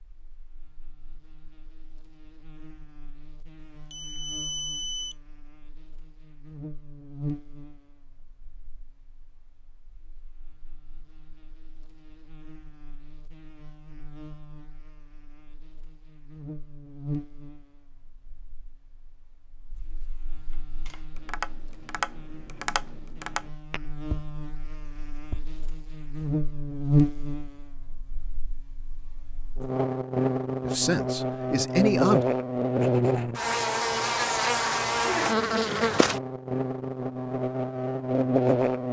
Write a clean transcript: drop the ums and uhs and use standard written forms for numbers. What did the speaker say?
Sense is any object.